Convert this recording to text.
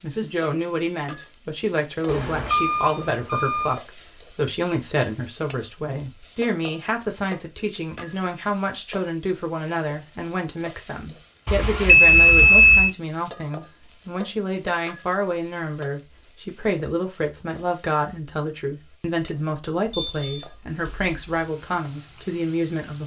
Mrs. Joe knew what he meant, but she liked her little black sheep all the better for her pluck, though she only said in her soberest way, "Dear me, half the science of teaching is knowing how much children do for one another, and when to mix them." Yet the dear grandmother was most kind to me in all things, and when she lay dying far away in Nuremberg, she prayed that little Fritz might love God and tell the truth, invented the most delightful plays, and her pranks rivaled Tommy's, to the amusement of the